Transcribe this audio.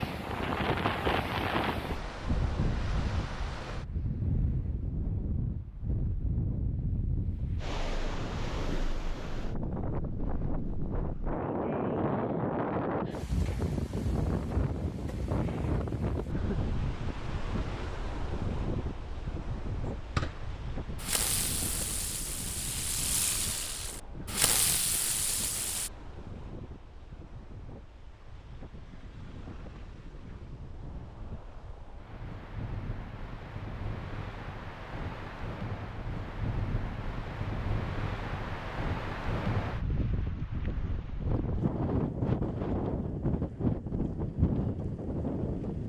(no speech)